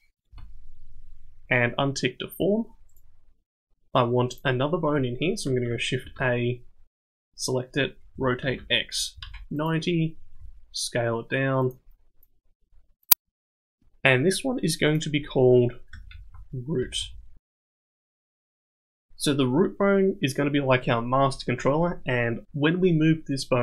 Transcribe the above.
and untick deform. I want another bone in here, so I'm going to go Shift A, select it, rotate X 90, scale it down. And this one is going to be called root. So the root bone is going to be like our master controller, and when we move this bone